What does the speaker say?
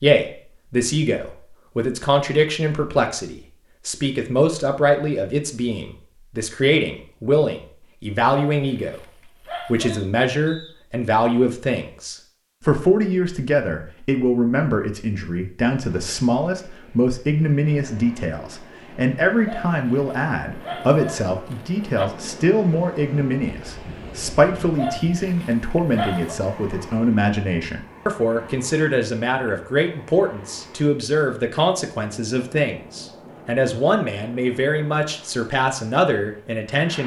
Yea, this ego, with its contradiction and perplexity, speaketh most uprightly of its being, this creating, willing, evaluating ego, which is the measure and value of things. For 40 years together, it will remember its injury down to the smallest, most ignominious details, and every time will add, of itself, details still more ignominious, spitefully teasing and tormenting itself with its own imagination. Therefore, consider it as a matter of great importance to observe the consequences of things. And as one man may very much surpass another in attention